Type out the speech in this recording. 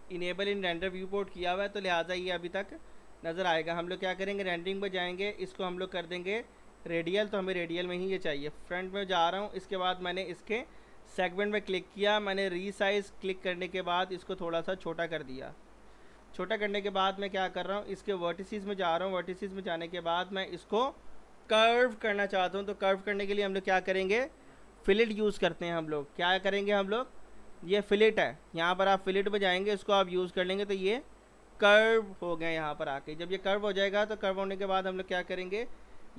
Enable इन render view port किया हुआ है, तो लिहाजा ये अभी तक नज़र आएगा। हम लोग क्या करेंगे, रेंडरिंग में जाएंगे, इसको हम लोग कर देंगे रेडियल, तो हमें रेडियल में ही ये चाहिए। फ्रंट में जा रहा हूँ, इसके बाद मैंने इसके सेगमेंट में क्लिक किया, मैंने रीसाइज़ क्लिक करने के बाद इसको थोड़ा सा छोटा कर दिया। छोटा करने के बाद मैं क्या कर रहा हूँ, इसके वर्टिसेस में जा रहा हूँ। वर्टिसेस में जाने के बाद मैं इसको कर्व करना चाहता हूँ, तो कर्व करने के लिए हम लोग क्या करेंगे, फिलेट यूज़ करते हैं। हम लोग क्या करेंगे, हम लोग ये फिलेट है, यहाँ पर आप फिलेट में जाएंगे, इसको आप यूज़ कर लेंगे तो ये कर्व हो गया। यहाँ पर आके जब ये कर्व हो जाएगा, तो कर्व होने के बाद हम लोग क्या करेंगे,